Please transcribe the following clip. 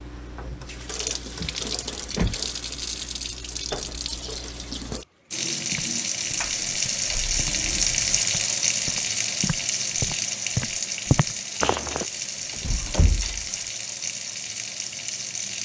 (no speech)